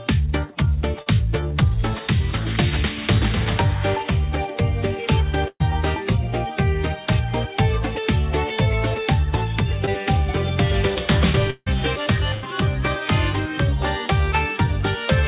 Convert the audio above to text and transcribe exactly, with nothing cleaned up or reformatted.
(no speech)